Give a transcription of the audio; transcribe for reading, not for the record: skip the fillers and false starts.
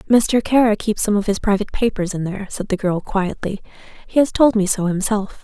"Mr. Kara keeps some of his private papers in there," said the girl quietly. "He has told me so himself."